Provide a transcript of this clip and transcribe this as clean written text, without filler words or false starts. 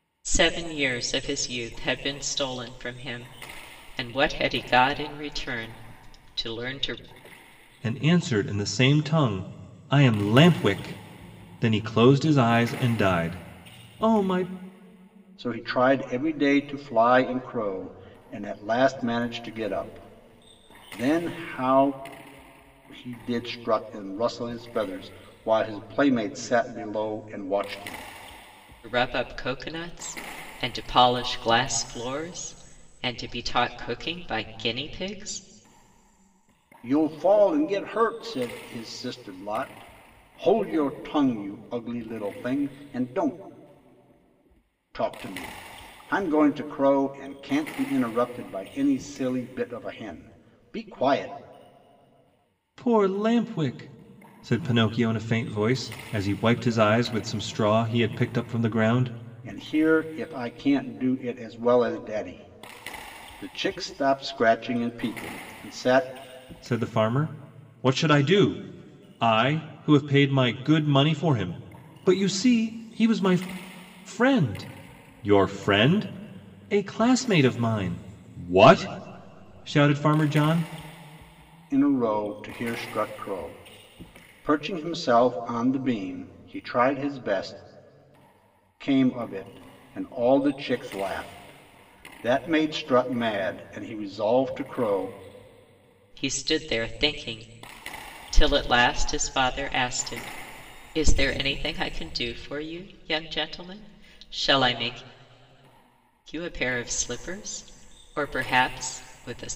7 years of his youth had been stolen from him, and what had he got in return? To learn to... and answered in the same tongue, "I am Lampwick." Then he closed his eyes and died. "Oh, my..." So he tried every day to fly and crow, and at last managed to get up. Then how he did strut and rustle his feathers, while his playmates sat below and watched him. To rub up coconuts, and to polish glass floors, and to be taught cooking by guinea pigs. "You'll fall and get hurt," said his sister Blot. "Hold your tongue, you ugly little thing, and don't talk to me. I'm going to crow and can't be interrupted by any silly bit of a hen. Be quiet." "Poor Lampwick," said Pinocchio in a faint voice, as he wiped his eyes with some straw he had picked up from the ground. "And here if I can't do it as well as Daddy." The chicks stopped scratching and peeping, and said the farmer, "What should I do? I, who have paid my good money for him. But you see, he was my friend." "Your friend?" "A classmate of mine." "What?" shouted Farmer John, in a row to hear Strut crow. Perching himself on the beam, he tried his best. Came of it, and all the chicks laughed. That made Strut mad, and he resolved to crow. He stood there thinking, till at last his father asked him, "Is there anything I can do for you, young gentleman? Shall I make you a pair of slippers, or perhaps with a